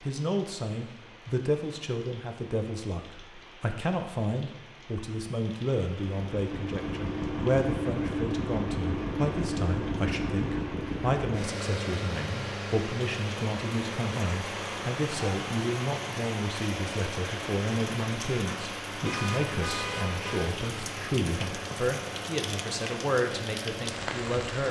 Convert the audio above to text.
Here's an old saying, the devil's children have the devil's luck. I cannot find, or to this moment learn beyond vague conjecture, where the French fleet had gone to. By this time, I should think, either my successor was named, or permission was granted me to come home, and if so, you will not then receive this letter before I make my appearance, which will make us, I am sure, both truly happy. He had never said a word to make her think he loved her.